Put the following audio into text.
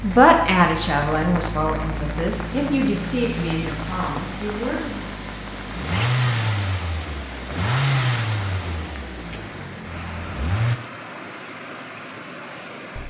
But, added Chauvelin with slow emphasis, if you deceived me in your promise, you were.